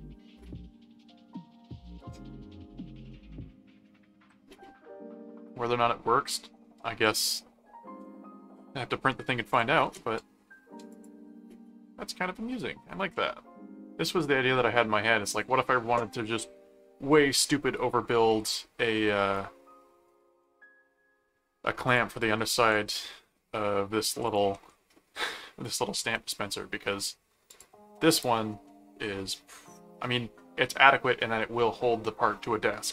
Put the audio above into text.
Whether or not it works, I guess I have to print the thing and find out, but that's kind of amusing. I like that. This was the idea that I had in my head. It's like, what if I wanted to just way stupid overbuild a clamp for the underside of this little stamp dispenser, because this one is, I mean, it's adequate in that it will hold the part to a desk.